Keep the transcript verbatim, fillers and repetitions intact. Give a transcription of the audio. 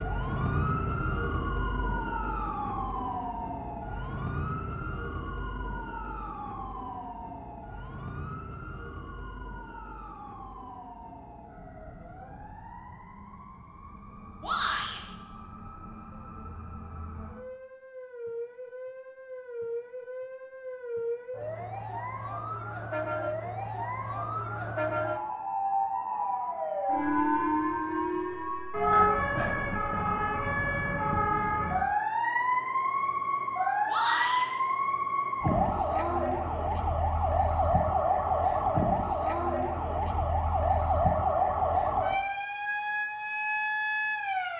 (no speech)